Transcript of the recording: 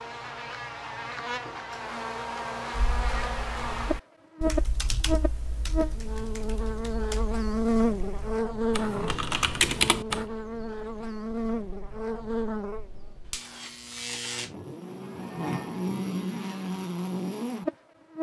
(no speech)